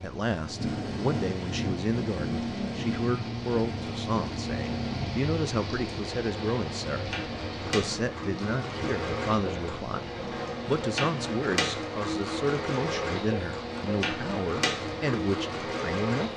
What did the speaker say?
At last, one day when she was in the garden, she heard poor old Toussaint say, "Do you notice how pretty Cosette is growing, sir?" Cosette did not hear her father's reply, but Toussaint's words caused a sort of commotion within her, no power, and of which I know nothing.